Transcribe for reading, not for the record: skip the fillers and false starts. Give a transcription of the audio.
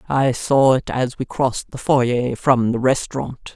I saw it as we crossed the foyer from the restaurant.